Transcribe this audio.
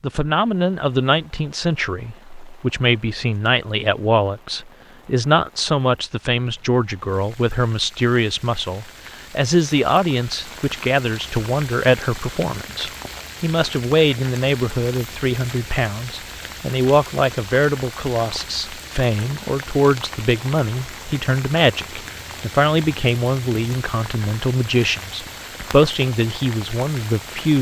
The phenomenon of the 19th century, which may be seen nightly at Wallack's, is not so much the famous Georgia girl with her mysterious muscle, as is the audience which gathers to wonder at her performance. He must have weighed in the neighborhood of 300 pounds, and he walked like a veritable colossus. Fame, or towards the big money, he turned to magic, and finally became one of the leading continental magicians, boasting that he was one of the few